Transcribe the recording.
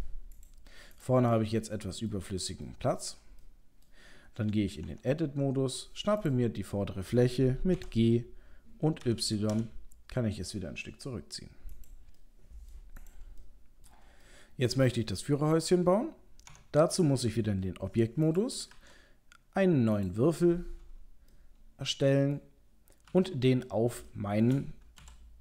Vorne habe ich jetzt etwas überflüssigen Platz. Dann gehe ich in den Edit-Modus, schnappe mir die vordere Fläche mit G und Y, kann ich es wieder ein Stück zurückziehen. Jetzt möchte ich das Führerhäuschen bauen. Dazu muss ich wieder in den Objektmodus einen neuen Würfel erstellen und den auf meinen